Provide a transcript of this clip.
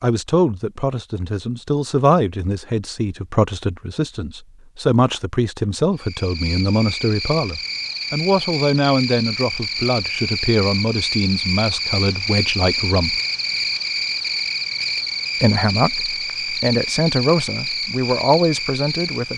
I was told that Protestantism still survived in this head seat of Protestant resistance. So much the priest himself had told me in the monastery parlour. And what although now and then a drop of blood should appear on Modestine's mouse-coloured, wedge-like rump? In Hammock and at Santa Rosa, we were always presented with a